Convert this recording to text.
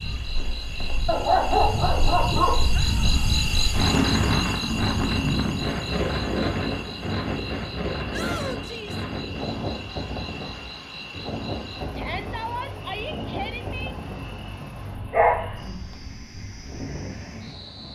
(no speech)